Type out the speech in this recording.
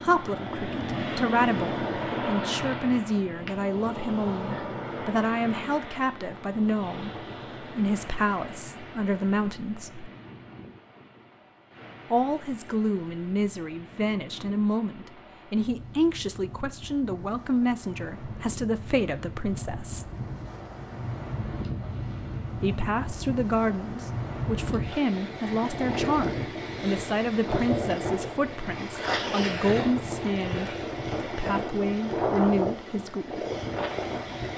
Hop, little cricket, to Ratibor, and chirp in his ear that I love him only, but that I am held captive by the gnome in his palace under the mountains." All his gloom and misery vanished in a moment, and he anxiously questioned the welcome messenger as to the fate of the princess. He passed through the gardens, which for him had lost their charm, and the sight of the princess's footprints on the golden sand pathway renewed his grief.